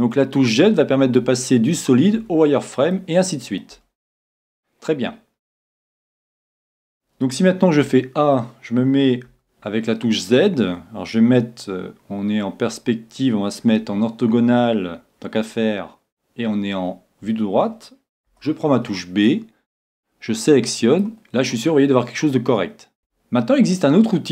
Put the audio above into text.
Donc la touche Jet va permettre de passer du solide au wireframe et ainsi de suite. Très bien. Donc si maintenant je fais A, je me mets avec la touche Z. Alors je vais mettre, on est en perspective, on va se mettre en orthogonale, tant qu'à faire, et on est en vue de droite. Je prends ma touche B, je sélectionne. Là je suis sûr, vous voyez, d'avoir quelque chose de correct. Maintenant il existe un autre outil